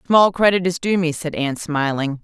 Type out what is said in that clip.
"Small credit is due me," said Anne, smiling.